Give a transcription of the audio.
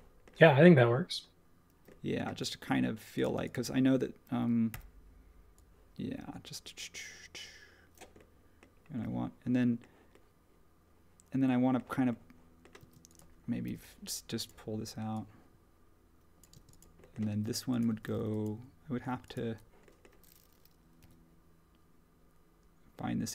Yeah, I think that works. Yeah, just to kind of feel like, because I know that, yeah, just, and then I want to kind of maybe just pull this out. And then this one would go, I would have to find this